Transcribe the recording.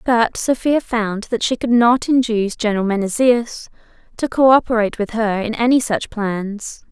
But Sophia found that she could not induce General Menesius to cooperate with her in any such plans.